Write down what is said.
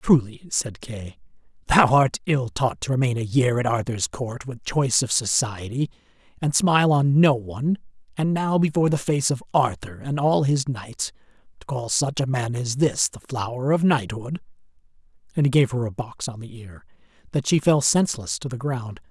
"Truly," said Kay, "thou art ill-taught to remain a year at Arthur's court with choice of society, and smile on no one, and now before the face of Arthur and all his knights, to call such a man as this the flower of knighthood." And he gave her a box on the ear, that she fell senseless to the ground,